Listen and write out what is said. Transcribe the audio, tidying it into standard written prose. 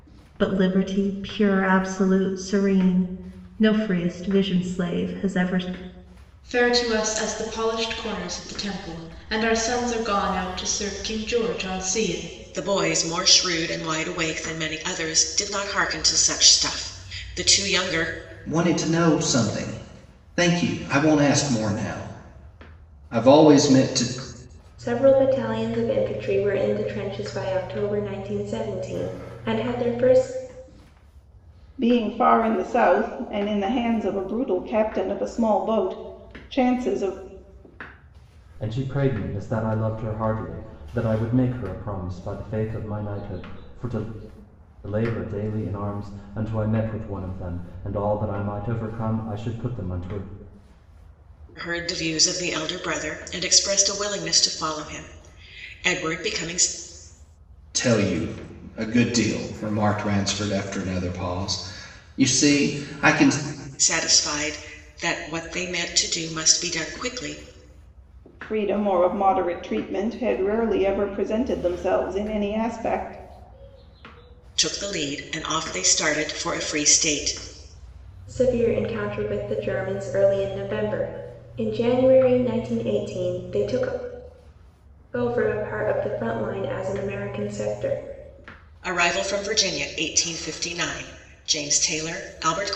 But liberty, pure, absolute, serene, no freest vision slave has ever. Fair to us as the polished corners of the temple, and our sons are gone out to serve King George on Sion. The boys, more shrewd and wide awake than many others, did not hearken to such stuff. The two younger wanted to know something. Thank you, I won't ask more now. I've always meant to. Several battalions of infantry were in the trenches by October 1917 and had their first. Being far in the south and in the hands of a brutal captain of a small boat, chances of. And she prayed me as that I loved her heartily, that I would make her a promise by the faith of my knighthood, for to labour daily in arms until I met with one of them, and all that I might overcome I should put them unto her. Heard the views of the elder brother, and expressed a willingness to follow him. Edward, becoming. Tell you a good deal, remarked Ransford after another pause. You see, I can. Satisfied that what they meant to do must be done quickly. Freedom or of moderate treatment had rarely ever presented themselves in any aspect. Took the lead, and off they started for a free state. Severe encounter with the Germans early in November. In January 1918, they took over a part of the front line as an American sector. Arrival from Virginia, 1859. James Taylor, Albert